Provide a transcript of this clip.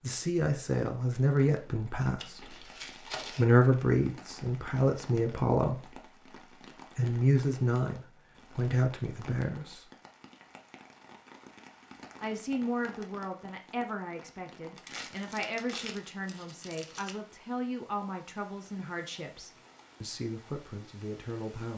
The sea I sail has never yet been passed. Minerva breathes, and pilots me Apollo, and Muses 9 point out to me the bears. I have seen more of the world than ever I expected, and if I ever should return home safe, I will tell you all my troubles and hardships. To see the footprints of the eternal power.